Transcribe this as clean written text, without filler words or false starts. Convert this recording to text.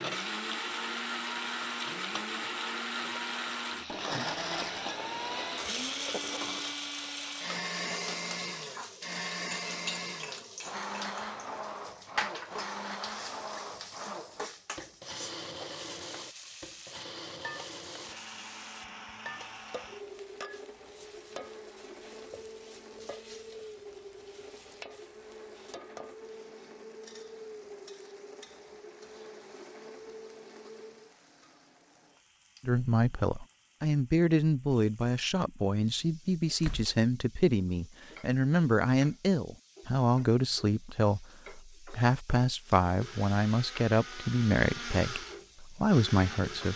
Under my pillow. I am bearded and bullied by a shop boy, and she beseeches him to pity me, and remember I am ill. How I'll go to sleep till 5:30, when I must get up to be married, Peg. Why was my heart so